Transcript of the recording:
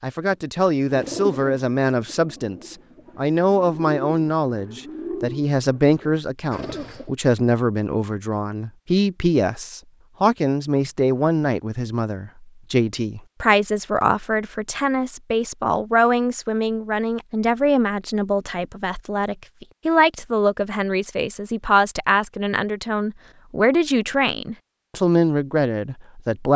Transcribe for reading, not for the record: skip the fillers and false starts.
I forgot to tell you that Silver is a man of substance. I know of my own knowledge that he has a banker's account, which has never been overdrawn. P.P.S. Hawkins may stay one night with his mother. J.T. Prizes were offered for tennis, baseball, rowing, swimming, running, and every imaginable type of athletic feat. He liked the look of Henry's face as he paused to ask in an undertone, "Where did you train?" Gentleman regretted that